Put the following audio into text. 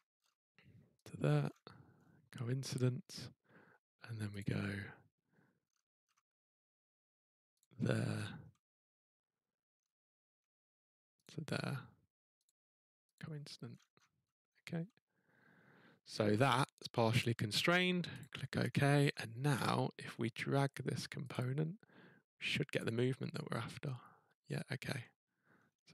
to that, coincidence, and then we go there to there, coincident. Okay, so that's partially constrained. Click OK, and now if we drag this component, we should get the movement that we're after. Yeah, okay. So